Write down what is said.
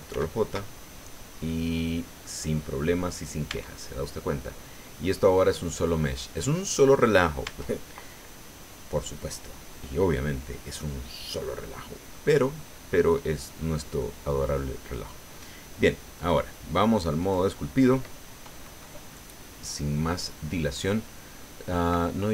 Control-J y sin problemas y sin quejas, ¿se da usted cuenta? Y esto ahora es un solo mesh, es un solo relajo, por supuesto, y obviamente es un solo relajo, pero es nuestro adorable relajo. Bien, ahora vamos al modo de esculpido, sin más dilación. No